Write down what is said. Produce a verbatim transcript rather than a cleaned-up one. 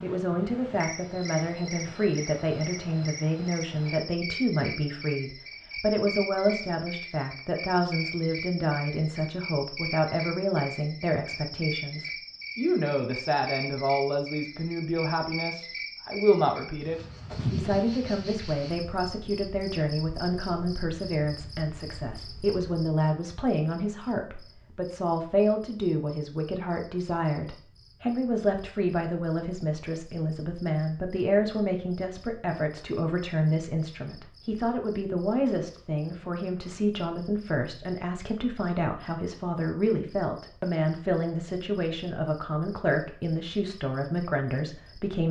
It was owing to the fact that their mother had been freed that they entertained the vague notion that they too might be freed, but it was a well-established fact that thousands lived and died in such a hope without ever realizing their expectations. You know the sad end of all Leslie's connubial happiness. I will not repeat it. Deciding to come this way, they prosecuted their journey with uncommon perseverance and success. It was when the lad was playing on his harp, but Saul failed to do what his wicked heart desired. Henry was left free by the will of his mistress, Elizabeth Mann, but the heirs were making desperate efforts to overturn this instrument. He thought it would be the wisest thing for him to see Jonathan first and ask him to find out how his father really felt. A man filling the situation of a common clerk in the shoe store of McGrunders became